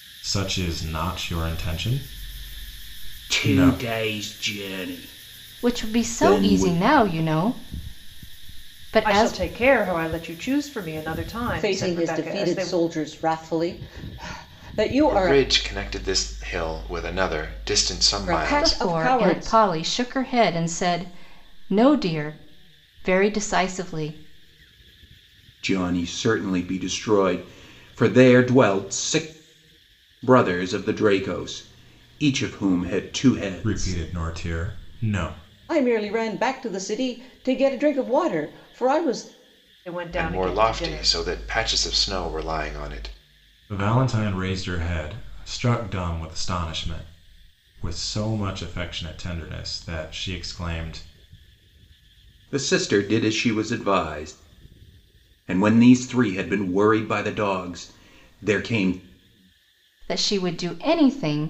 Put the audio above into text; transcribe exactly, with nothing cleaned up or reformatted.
Such is not your intention? Two no. days' journey. Which would be so then easy we... now, you know. But I as... shall take care how I let you choose for me another time. Facing his Rebecca, defeated they... soldiers wrathfully, that you are... A ridge connected this hill with another, distant some miles. Before, Aunt Polly shook her head and said, "No, dear," very decisively. Johnny certainly be destroyed, for there dwelt six brothers of the Dracos, each of whom had two heads. Repeated Nortir. No. I merely ran back to the city to get a drink of water, for I was... It went down and more lofty, so that patches of snow were lying on it. Valentine raised her head, struck dumb with astonishment, with so much affectionate tenderness that she exclaimed, The sister did as she was advised, and when these three had been worried by the dogs, there came... That she would do anything